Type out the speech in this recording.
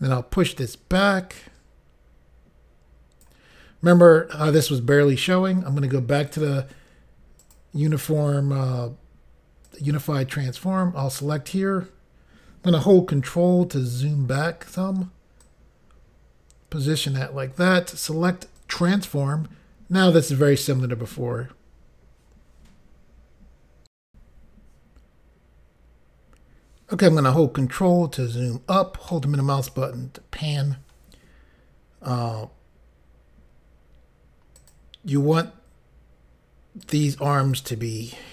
Then I'll push this back. Remember how this was barely showing? I'm going to go back to the unified transform. I'll select here. I'm going to hold Control to zoom back some. Position that like that. Select transform. Now this is very similar to before. Okay, I'm going to hold Control to zoom up. Hold the middle mouse button to pan. You want these arms to be